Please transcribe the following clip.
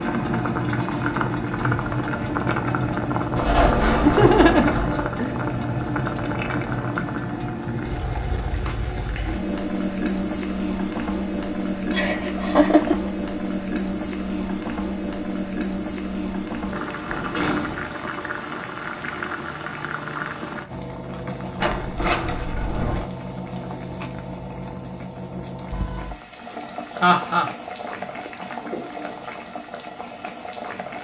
(no speech)